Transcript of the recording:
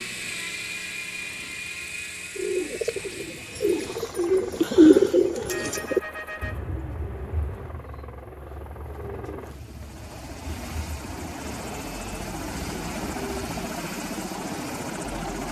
(no speech)